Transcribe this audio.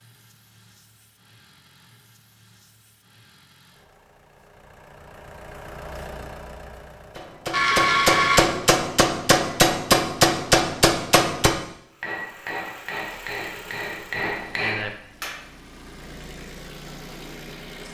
(no speech)